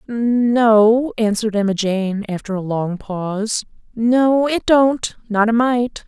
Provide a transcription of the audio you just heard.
"No," answered Emma Jane after a long pause. "No, it don't. Not a mite."